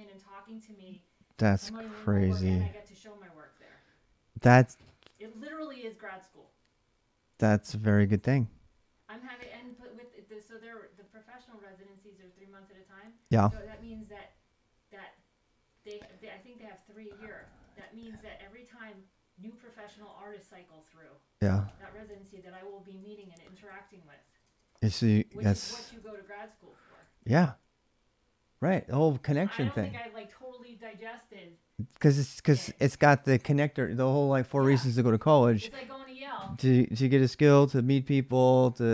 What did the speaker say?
and talking to me. That's crazy. And I get to show my work there. It literally is grad school. That's a very good thing. So the professional residencies are 3 months at a time. Yeah. So that means that I think they have 3 a year. That means that every time new professional artists cycle through that residency that I will be meeting and interacting with. Which is what you go to grad school for. Yeah. Right. The whole connection thing. I don't think I totally digested. Because it's got the connector, the whole 4 reasons to go to college. It's like going to Yale. To get a skill, to meet people, to